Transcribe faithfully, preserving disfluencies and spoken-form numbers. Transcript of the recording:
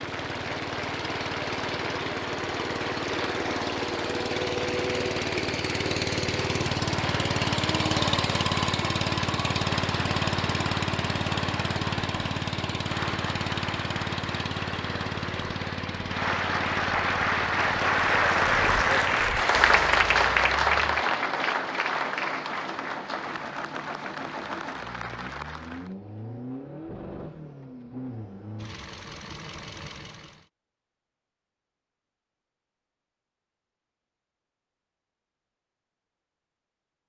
(no speech)